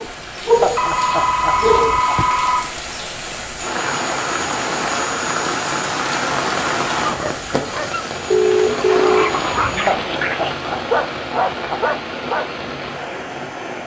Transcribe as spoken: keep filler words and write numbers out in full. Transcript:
(no speech)